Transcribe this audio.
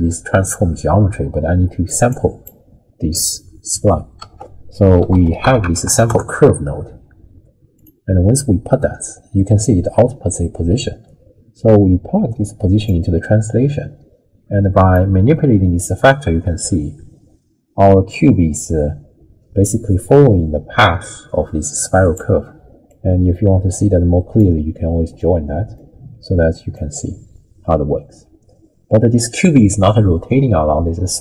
is transform geometry, but I need to sample this spline. So we have this sample curve node. And once we put that, you can see it outputs a position. So we plug this position into the translation. And by manipulating this factor, you can see our cube is basically following the path of this spiral curve. And if you want to see that more clearly, you can always join that so that you can see how it works. But this cube is not rotating along this